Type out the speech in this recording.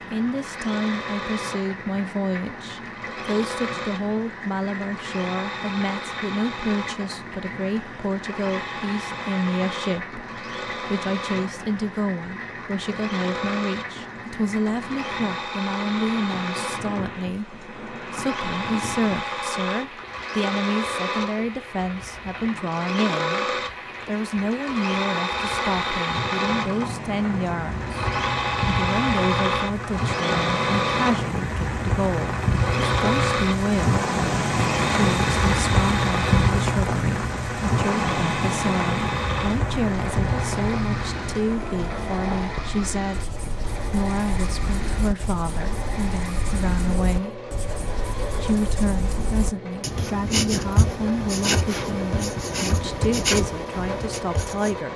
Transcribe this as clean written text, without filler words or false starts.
In this time I pursued my voyage, coasted the whole Malabar shore, and met with no purchase but a great Portugal East India ship, which I chased into Goa, where she got out of my reach. It was 11 o'clock when Allenby announced stolidly, "Supper is served, sir. The enemy's secondary defense had been drawing in. There was no one near enough to stop him within those 10 yards. He went over for a touchdown and casually took the goal. His first being whale. Jules and swam out into the shrubbery and choked back the soil. Nigeria is a bit so much too big for me," she said. Nora whispered to her father and then ran away. She returned presently, dragging the half-unwilling Kikumi, much too busy trying to stop Tiger.